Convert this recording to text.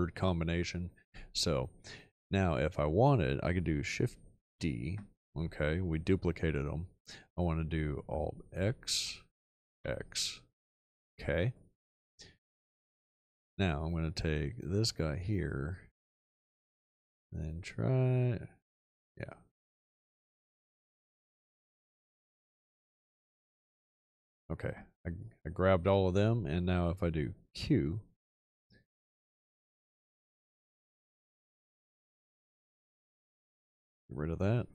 combination. So now if I wanted, I could do Shift D. Okay, we duplicated them. I want to do Alt X, X. Okay. Now I'm going to take this guy here and then try, yeah. Okay, I grabbed all of them, and now if I do Q, get rid of that.